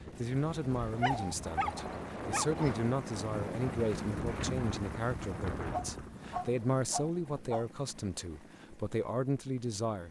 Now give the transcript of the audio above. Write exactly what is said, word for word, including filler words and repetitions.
They do not admire a medium standard. They certainly do not desire any great and abrupt change in the character of their breeds. They admire solely what they are accustomed to, but they ardently desire